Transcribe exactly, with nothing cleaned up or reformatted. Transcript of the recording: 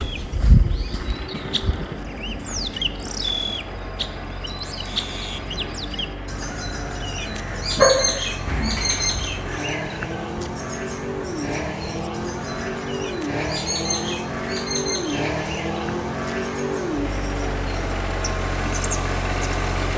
(no speech)